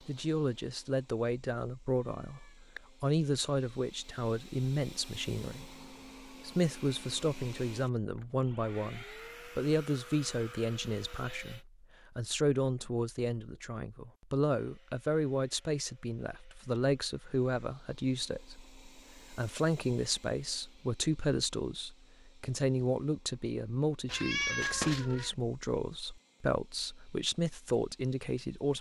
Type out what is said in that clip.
The geologist led the way down a broad aisle, on either side of which towered immense machinery. Smith was for stopping to examine them one by one, but the others vetoed the engineer's passion, and strode on towards the end of the triangle. Below, a very wide space had been left for the legs of whoever had used it, and flanking this space were 2 pedestals containing what looked to be a multitude of exceedingly small drawers, belts, which Smith thought indicated automatic